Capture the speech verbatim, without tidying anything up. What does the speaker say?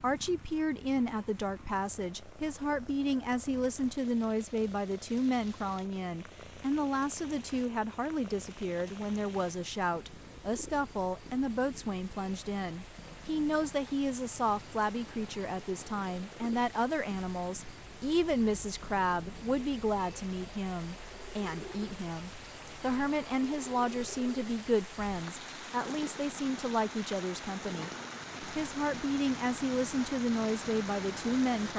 Archie peered in at the dark passage, his heart beating as he listened to the noise made by the two men crawling in, and the last of the two had hardly disappeared when there was a shout, a scuffle, and the boatswain plunged in. He knows that he is a soft, flabby creature at this time, and that other animals, even Missus Crab, would be glad to meet him and eat him. The hermit and his lodger seemed to be good friends, at least they seemed to like each other's company. His heart beating as he listened to the noise made by the two men